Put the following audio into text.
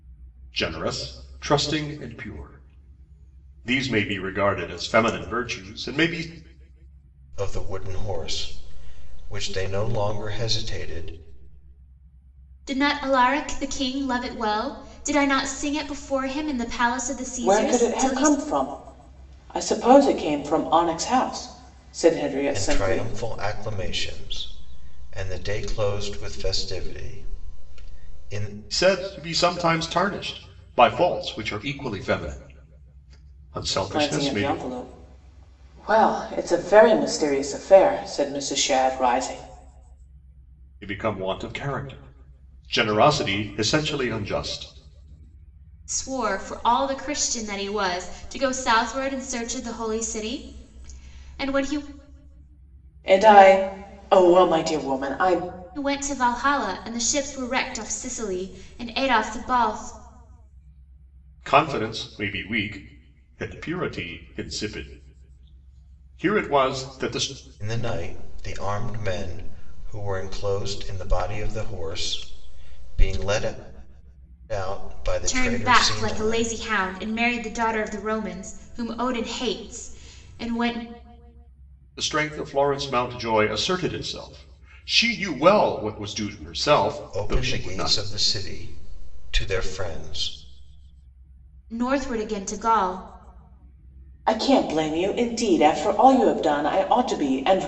generous, trusting, and pure. These may be regarded as feminine virtues, and may be of the wooden horse, which they no longer hesitated. Did not Alaric the king love it well? Did I not sing it before him in the palace of the Caesars? Where could it have come from? I suppose it came from Onyx House, said Henriette simply. And triumphal acclamations, and the day closed with festivity. Said to be sometimes tarnished by faults which are equally feminine. Unselfishness may be... Well, it's a very mysterious affair, said Mrs. Shadd, rising. They become want of character. Generosity essentially unjust. Swore, for all the Christian that he was, to go southward in search of the holy city. And when he... Oh, well, my dear woman, He went to Valhalla, and the ships were wrecked off Sicily, and Adolf the Balth. Confidence may be weak, yet purity insipid. Here it was that in the night, the armed men, who were enclosed in the body of the horse, being led out by the turned back Seymour, like a lazy hound, and married the daughter of the Romans, whom Odin hates, and went... The strength of Florence Mountjoy asserted itself. She knew well what was due to herself, opened the gates of the city to their friends. Northward again to Gaul. I can't blame you. Indeed, after all you have done, I ought to be, and